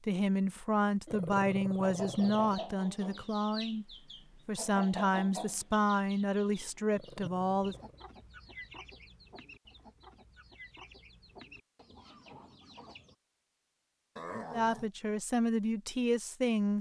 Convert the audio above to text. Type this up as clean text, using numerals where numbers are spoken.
To him in front the biting was as naught unto the clawing, for sometimes the spine, utterly stripped of all the aperture, some of the beauteous things